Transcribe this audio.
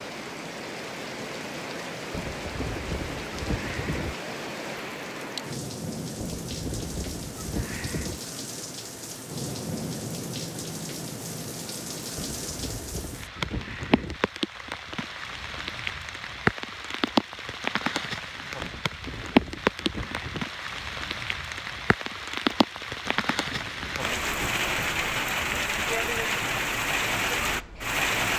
(no speech)